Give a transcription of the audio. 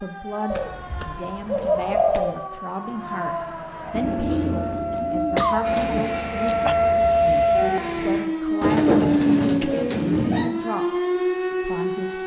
The blood dammed back from the throbbing heart, then paled as the heart strokes weakened and the cold sweat of calamity began to fall in little drops upon his